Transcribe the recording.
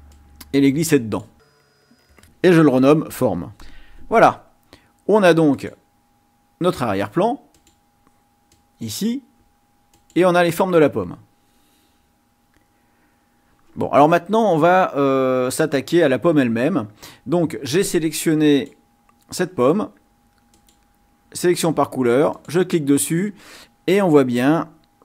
et les glisser dedans. Et je le renomme forme. Voilà. On a donc notre arrière-plan, ici, et on a les formes de la pomme. Bon, alors maintenant, on va s'attaquer à la pomme elle-même. Donc, j'ai sélectionné cette pomme, sélection par couleur, je clique dessus, et on voit bien